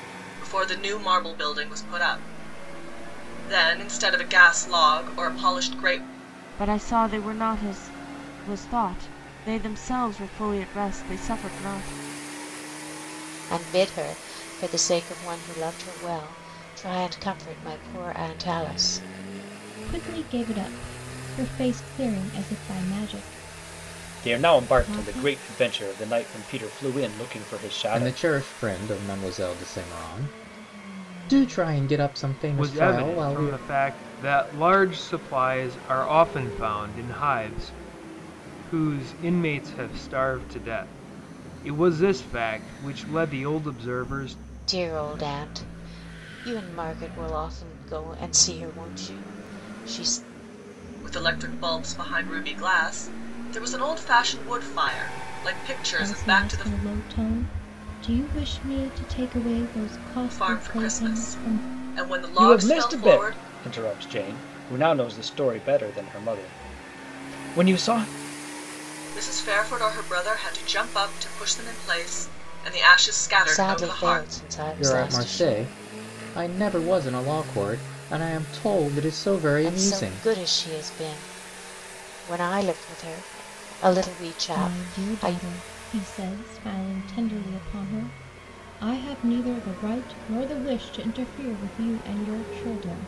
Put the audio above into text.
before the new marble building was put up. Then, instead of a gas log or a polished grate... But I saw they were not as was thought. They themselves were fully at rest, they suffered not. And bid her, for the sake of one who loved her well, try and comfort my poor Aunt Alice. Quickly gave it up, her face clearing as if by magic. They are now embarked on the great adventure of the night when Peter flew in looking for his shadow. And the cherished friend of Mademoiselle de Saint-Méran. Do try and get up some famous trial while we... from the fact that large supplies are often found in hives whose inmates have starved to death. It was this fact which led the old observers... Dear old aunt, you and Margaret will often go and see her, won't you? She's... With electric bulbs behind ruby glass, there was an old-fashioned wood fire, like pictures of Back to the... In a low tone, do you wish me to take away those costly playthings from... And when the logs fell forward... interrupts Jane, who now knows the story better than her mother. When you saw... Mrs. Fairford or her brother had to jump up to push them in place, and the ashes scattered over the hearth. You're at Marseille. I never was in a law court, and I am told it is so very amusing. So good as she has been. When I lived with her, a little wee chap... My dear daughter, he said, smiling tenderly upon her, I have neither the right nor the wish to interfere with you and your children.